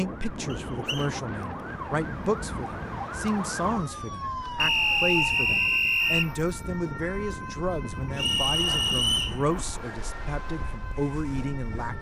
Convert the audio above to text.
Paint pictures for the commercial men, write books for them, sing songs for them, act plays for them, and dose them with various drugs when their bodies have grown gross or dyspeptic from overeating and lack